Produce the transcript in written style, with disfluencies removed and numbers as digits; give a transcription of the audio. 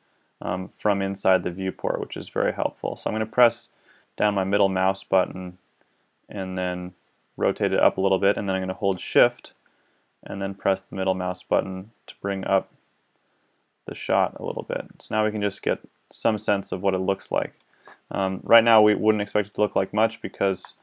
from inside the viewport, which is very helpful. So I'm going to press down my middle mouse button and then rotate it up a little bit, and then I'm going to hold Shift and then press the middle mouse button to bring up the shot a little bit. So now we can just get some sense of what it looks like. Right now we wouldn't expect it to look like much because